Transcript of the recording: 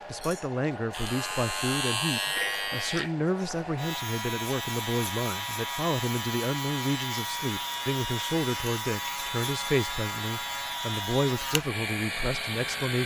Despite the languor produced by food and heat, a certain nervous apprehension had been at work in the boy's mind that followed him into the unknown regions of sleep. Sitting with her shoulder toward Dick, turned his face presently, and the boy with difficulty repressed an exclamation